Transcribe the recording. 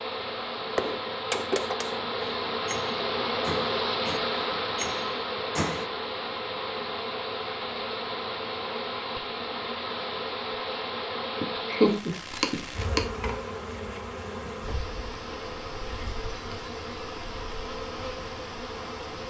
(no speech)